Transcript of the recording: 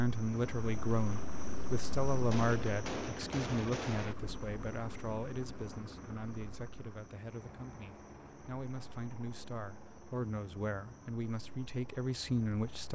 and literally groaned. With Stella Lamar dead, excuse me looking at it this way, but after all it is business, and I'm the executive at the head of the company. Now we must find a new star, Lord knows where, and we must retake every scene in which Stella